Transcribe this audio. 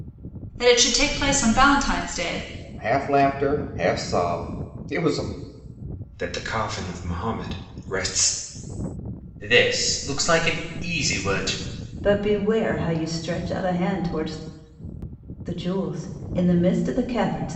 That it should take place on Valentine's Day. Half laughter, half sob. It was that the coffin of Muhammad rests. This looks like an easy word. But beware how you stretch out a hand towards the jewels. In the midst of the cavern